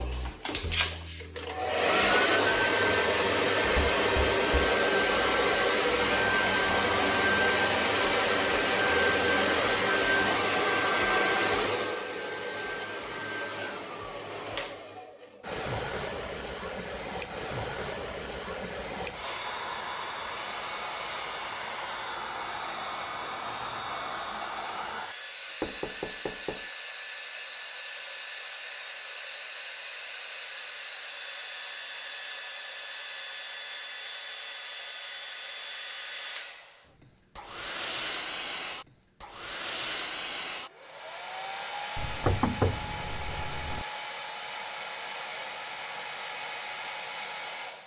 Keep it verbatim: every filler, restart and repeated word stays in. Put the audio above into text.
(no speech)